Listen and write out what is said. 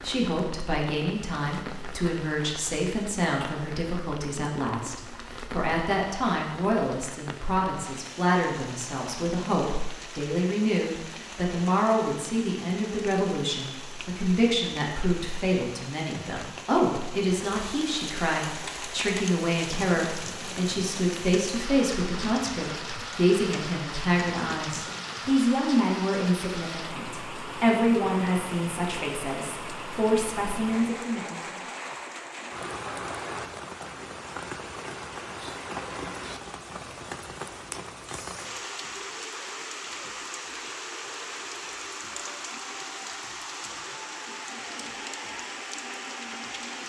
She hoped, by gaining time, to emerge safe and sound from her difficulties at last, for at that time royalists in the provinces flattered themselves with a hope, daily renewed, that the morrow would see the end of the revolution, a conviction that proved fatal to many of them. "Oh, it is not he," she cried, shrinking away in terror, and she stood face to face with the conscript, gazing at him with haggard eyes. These young men were insignificant. Everyone has seen such faces, 4 specimens of commitment.